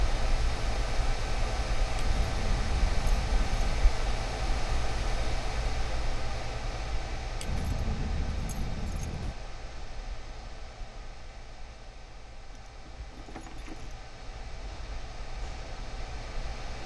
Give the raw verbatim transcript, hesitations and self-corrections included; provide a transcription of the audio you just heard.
(no speech)